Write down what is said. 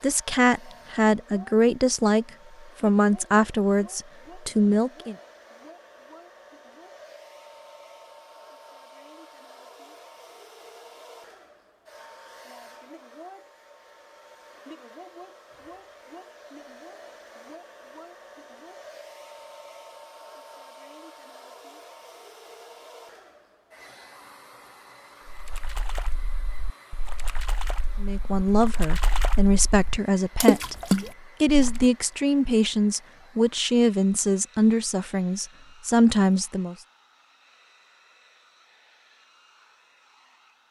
This cat had a great dislike, for months afterwards, to milk in. Make one love her and respect her as a pet. It is the extreme patience which she evinces under sufferings, sometimes the most